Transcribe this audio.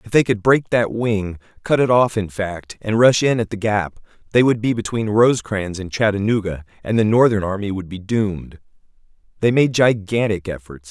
If they could break that wing, cut it off in fact, and rush in at the gap, they would be between Rosecrans and Chattanooga, and the Northern Army would be doomed. They made gigantic efforts,